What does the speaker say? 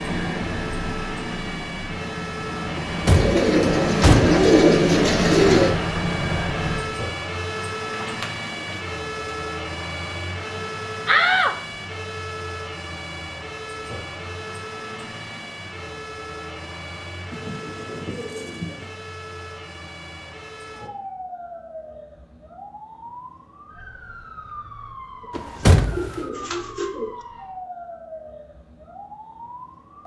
(no speech)